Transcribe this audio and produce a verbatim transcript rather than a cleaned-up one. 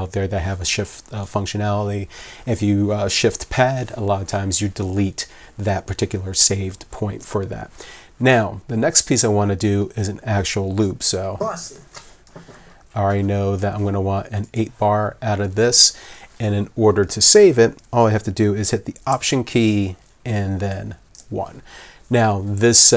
out there that have a shift uh, functionality. If you uh, shift pad, a lot of times you delete that particular saved point for that. Now, the next piece I want to do is an actual loop. So I already know that I'm going to want an eight bar out of this. And in order to save it, all I have to do is hit the Option key and then one. Now, this